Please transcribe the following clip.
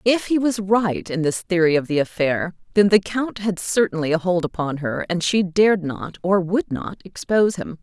If he was right in this theory of the affair, then the Count had certainly a hold upon her, and she dared not or would not expose him.